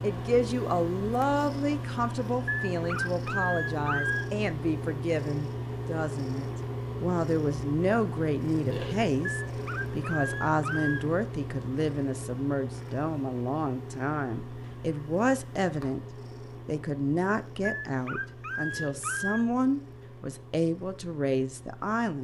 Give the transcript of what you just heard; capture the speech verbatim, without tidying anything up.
It gives you a lovely, comfortable feeling to apologize and be forgiven, doesn't it? While there was no great need of haste, because Ozma and Dorothy could live in a submerged dome a long time, it was evident they could not get out until someone was able to raise the island.